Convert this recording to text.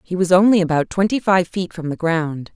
He was only about 25 feet from the ground.